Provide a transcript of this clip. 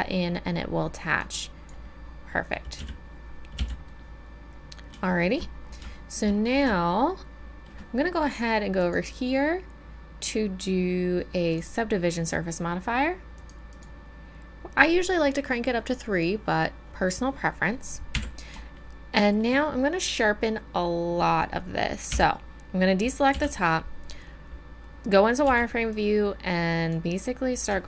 in and it will attach. Perfect. Alrighty. So now I'm going to go ahead and go over here to do a subdivision surface modifier. I usually like to crank it up to 3, but personal preference. And now I'm going to sharpen a lot of this. So I'm going to deselect the top, go into wireframe view, and basically start